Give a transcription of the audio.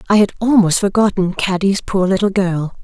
I had almost forgotten Caddy's poor little girl.